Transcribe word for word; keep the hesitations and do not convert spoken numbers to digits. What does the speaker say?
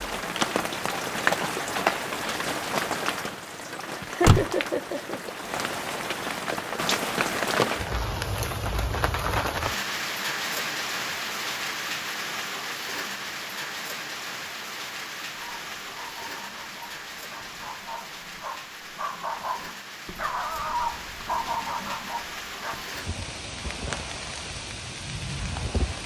(no speech)